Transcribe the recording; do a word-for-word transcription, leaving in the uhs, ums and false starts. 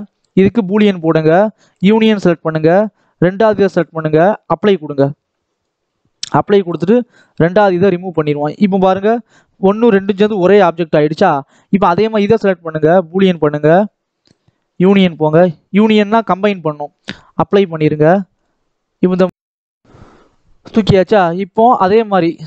இதுக்கு பூலியன் போடுங்க, union select பண்ணுங்க, ரெண்டாவது இதை செலக்ட் பண்ணுங்க, அப்ளை கொடுங்க. அப்ளை கொடுத்துட்டு ரெண்டாவது இதை ரிமூவ் பண்ணிடுவோம். இப்போ பாருங்க ஒன்று ரெண்டு சேர்ந்து ஒரே ஆப்ஜெக்ட் ஆகிடுச்சா. இப்போ அதே மாதிரி இதை செலக்ட் பண்ணுங்க, பூலியன் பண்ணுங்க, யூனியன் போங்க. யூனியன்னா கம்பைன் பண்ணும், அப்ளை பண்ணிடுங்க. இப்போ இந்த தூக்கியாச்சா. இப்போ அதே மாதிரி